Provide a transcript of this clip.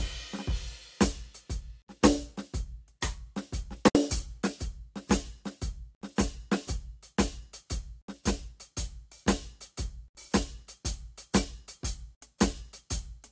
(no speech)